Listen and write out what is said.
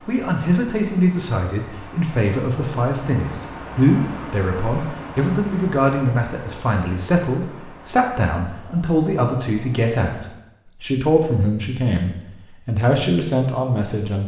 We unhesitatingly decided in favour of the 5 Thinners, who, thereupon, evidently regarding the matter as finally settled, sat down and told the other 2 to get out. She told from whom she came, and how she was sent on message and